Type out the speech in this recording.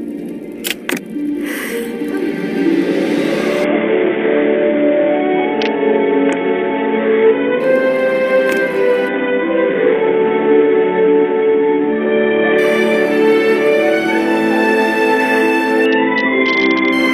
(no speech)